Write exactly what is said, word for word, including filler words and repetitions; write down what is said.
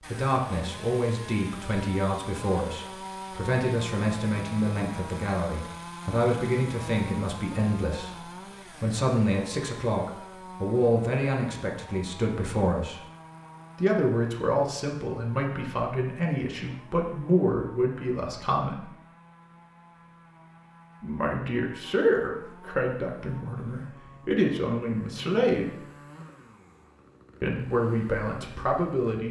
The darkness, always deep twenty yards before us, prevented us from estimating the length of the gallery, and I was beginning to think it must be endless, when suddenly at six o'clock a wall very unexpectedly stood before us. The other words were all simple and might be found in any issue, but more would be less common. "My dear sir," cried Doctor Mortimer, "it is only Miss Slade." And where we balance probability